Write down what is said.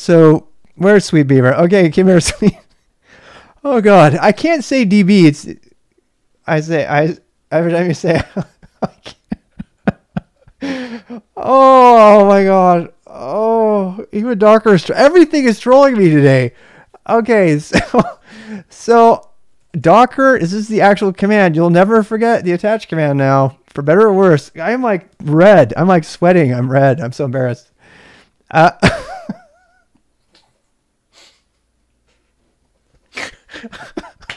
So where's Sweet Beaver? Okay, come here, Sweet. Oh God, I can't say DB. It's every time you say I can't. Oh my God. Oh, even darker. Everything is trolling me today. Okay, so Docker, is this the actual command? You'll never forget the attach command now, for better or worse. I'm like red. I'm like sweating. I'm red. I'm so embarrassed.